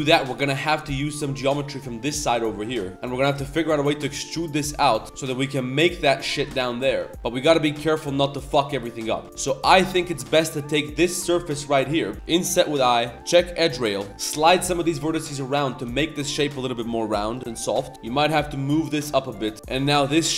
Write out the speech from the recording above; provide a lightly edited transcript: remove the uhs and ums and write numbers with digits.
do that, we're gonna have to use some geometry from this side over here, and we're gonna have to figure out a way to extrude this out so that we can make that shit down there. But we gotta be careful not to fuck everything up. So I think it's best to take this surface right here, inset with eye, check edge rail, slide some of these vertices around to make this shape a little bit more round and soft. You might have to move this up a bit, and now this